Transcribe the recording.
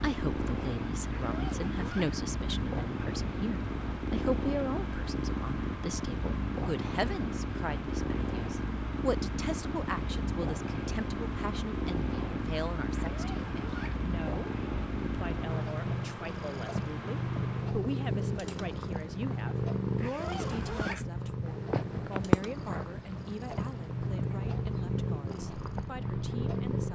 "I hope the ladies," said Robinson, "have no suspicion of any person here. I hope we are all persons upon this table." "Good heavens!" cried Miss Matthews, "what detestable actions will this contemptible passion of envy prevail in our sex to commit?" "No," replied Elinor, a trifle less rudely, "but we have as much right here as you have." Nor was detail was left forward, while Marian Barber and Eva Allen played right and left guards, plied her teeth and the